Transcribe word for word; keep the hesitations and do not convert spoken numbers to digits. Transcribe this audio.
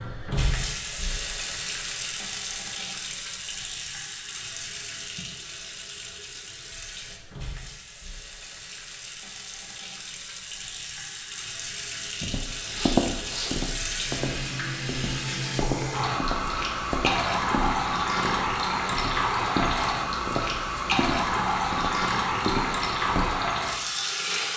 (no speech)